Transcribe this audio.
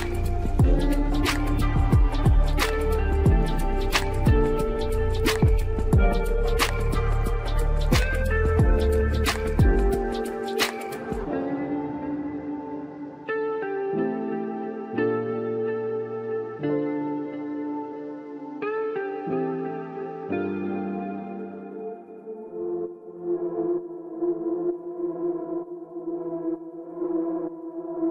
(no speech)